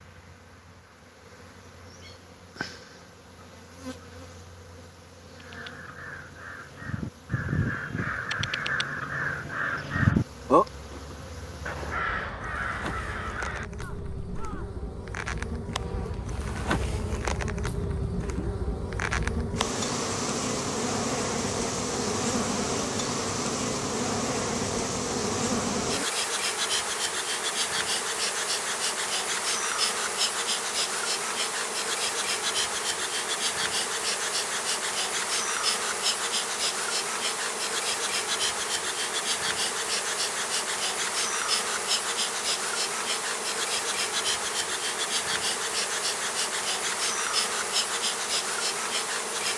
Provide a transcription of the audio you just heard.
(no speech)